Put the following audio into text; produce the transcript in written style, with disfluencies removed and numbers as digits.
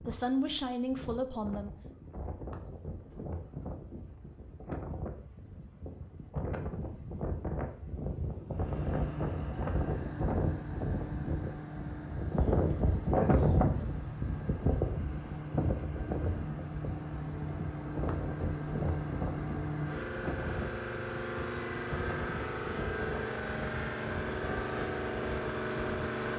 The sun was shining full upon them. Yes.